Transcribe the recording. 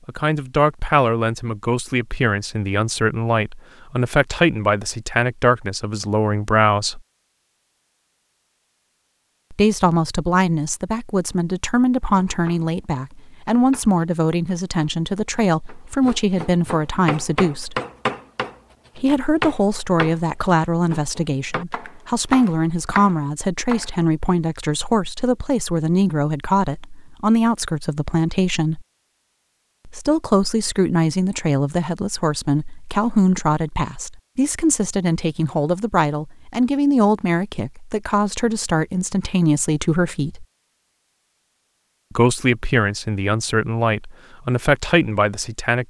A kind of dark pallor lent him a ghostly appearance in the uncertain light, an effect heightened by the satanic darkness of his lowering brows. Dazed almost to blindness, the backwoodsman determined upon turning late back, and once more devoting his attention to the trail from which he had been for a time seduced. He had heard the whole story of that collateral investigation, how Spangler and his comrades had traced Henry Poindexter's horse to the place where the Negro had caught it, on the outskirts of the plantation. Still closely scrutinizing the trail of the headless horseman, Calhoun trotted past. These consisted in taking hold of the bridle and giving the old mare a kick that caused her to start instantaneously to her feet. Ghostly appearance in the uncertain light, an effect heightened by the satanic